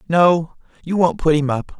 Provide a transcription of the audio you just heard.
No, you won't put him up.